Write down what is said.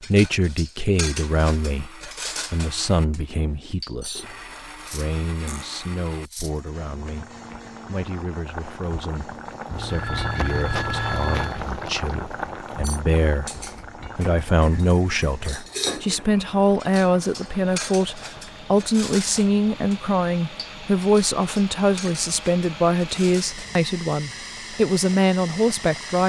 Nature decayed around me, and the sun became heatless. Rain and snow poured around me. Mighty rivers were frozen. The surface of the earth was hard and chilly and bare, and I found no shelter. She spent whole hours at the pianoforte, alternately singing and crying, her voice often totally suspended by her tears. Hated one. It was a man on horseback riding